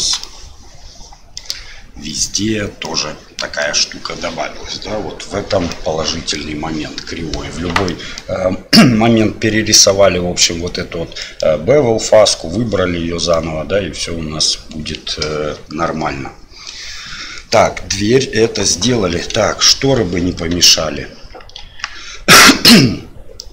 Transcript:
Везде тоже такая штука добавилась, да, вот в этом положительный момент кривой. В любой момент перерисовали, в общем, вот эту вот bevel фаску, выбрали ее заново, да, и все у нас будет нормально. Так, дверь это сделали. Так, шторы бы не помешали.